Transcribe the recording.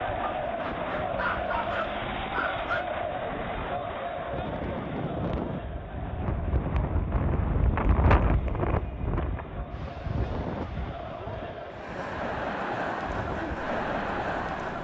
(no speech)